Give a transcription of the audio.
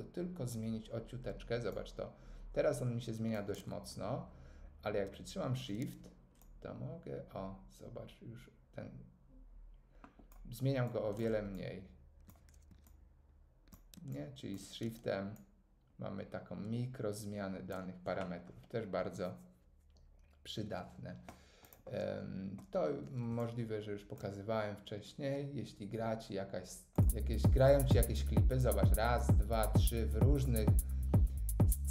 Tylko zmienić odciuteczkę, zobacz to. Teraz on mi się zmienia dość mocno, ale jak przytrzymam Shift, to mogę, o, zobacz, już ten, zmieniam go o wiele mniej. Nie? Czyli z Shiftem mamy taką mikro zmianę danych parametrów, też bardzo przydatne. To możliwe, że już pokazywałem wcześniej, jeśli gra ci grają ci jakieś klipy, zobacz, raz, dwa, trzy w różnych